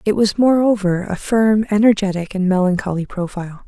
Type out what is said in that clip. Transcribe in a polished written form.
It was moreover a firm, energetic, and melancholy profile.